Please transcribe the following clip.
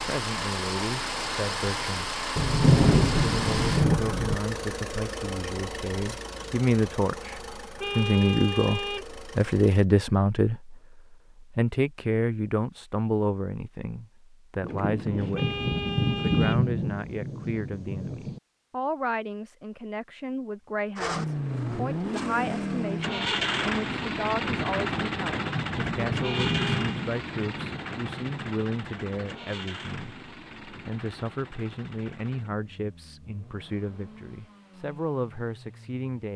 Presently, lady, said Bertrand, giving over his broken arms with the pike he usually carried. Give me the torch, continued Ugo, after they had dismounted, and take care you don't stumble over anything that lies in your way. The ground is not yet cleared of the enemy. All writings in connection with greyhounds point to the high estimation in which the dog has always been held. The castle was besieged by troops who seemed willing to dare everything, and to suffer patiently any hardships in pursuit of victory. Several of her succeeding days